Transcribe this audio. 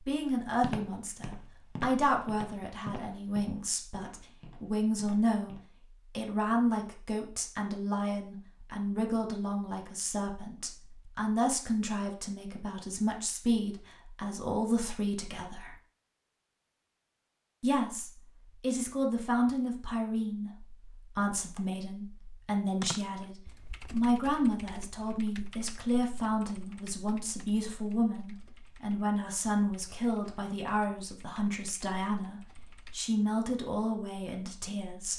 Being an earthly monster, I doubt whether it had any wings, but wings or no, it ran like a goat and a lion and wriggled along like a serpent, and thus contrived to make about as much speed as all the three together. Yes, it is called the Fountain of Pirene, answered the maiden, and then she added, My grandmother has told me that this clear fountain was once a beautiful woman, and when her son was killed by the arrows of the huntress Diana, she melted all away into tears,